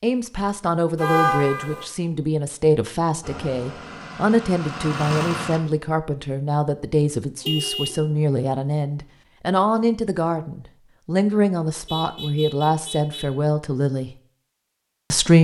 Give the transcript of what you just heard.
Ames passed on over the little bridge, which seemed to be in a state of fast decay, unattended to by any friendly carpenter now that the days of its use were so nearly at an end, and on into the garden, lingering on the spot where he had last said farewell to Lily. A stream